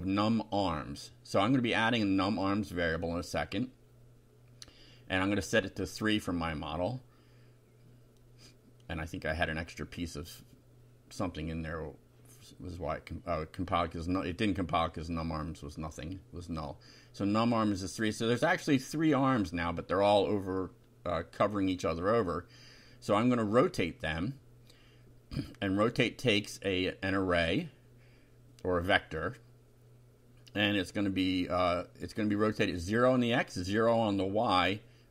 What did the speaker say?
num arms. So I'm going to be adding a num arms variable in a second. And I'm going to set it to 3 from my model. And I think I had an extra piece of something in there. Was why it compiled, because it didn't compile because num arms was nothing, was null. So num arms is 3. So there's actually 3 arms now, but they're all over covering each other over. So I'm going to rotate them, and rotate takes an array or a vector, and it's going to be rotated 0 on the x, 0 on the y,